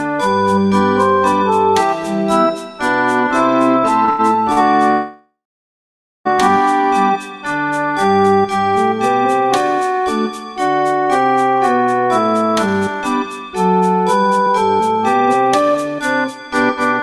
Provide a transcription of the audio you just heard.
(no speech)